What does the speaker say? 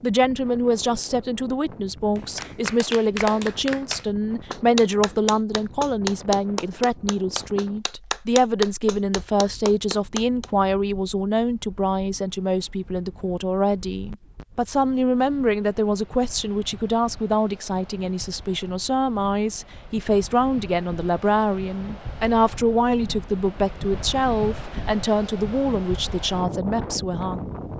The gentleman who has just stepped into the witness box is Mr. Alexander Chilston, manager of the London and Colonies Bank in Threadneedle Street. The evidence given in the first stages of the inquiry was all known to Bryce and to most people in the court already. But suddenly remembering that there was a question which he could ask without exciting any suspicion or surmise, he faced round again on the librarian, and after a while he took the book back to its shelf and turned to the wall on which the charts and maps were hung.